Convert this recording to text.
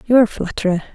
You're a flutterer.